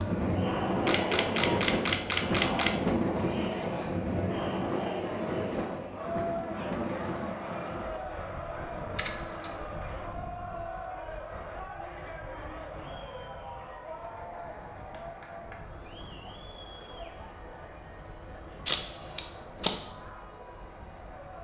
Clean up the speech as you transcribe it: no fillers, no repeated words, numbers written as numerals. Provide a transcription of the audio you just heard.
(no speech)